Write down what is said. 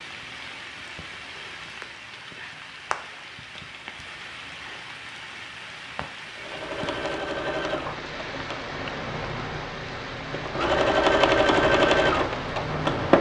(no speech)